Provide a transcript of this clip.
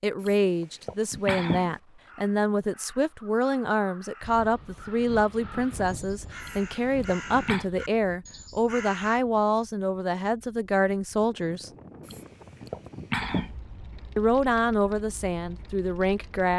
It raged, this way and that, and then with its swift whirling arms it caught up the 3 lovely princesses and carried them up into the air, over the high walls and over the heads of the guarding soldiers. They rode on over the sand, through the rank grass,